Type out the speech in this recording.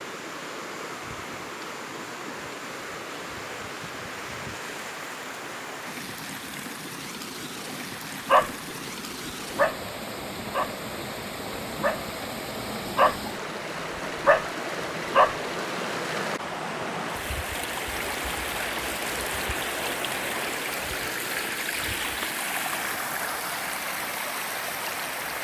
(no speech)